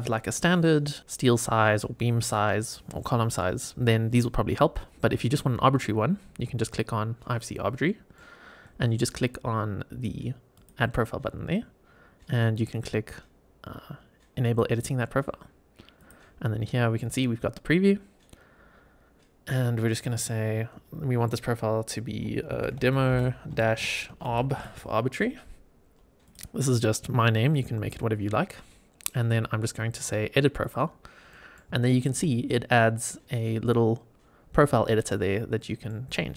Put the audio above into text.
like a standard steel size or beam size or column size, then these will probably help. But if you just want an arbitrary one, you can just click on IFC arbitrary, and you just click on the add profile button there, and you can click enable editing that profile. And then here we can see we've got the preview, and we're just going to say we want this profile to be demo-arb for arbitrary. This is just my name. You can make it whatever you like. And then I'm just going to say edit profile. And then you can see it adds a little profile editor there that you can change.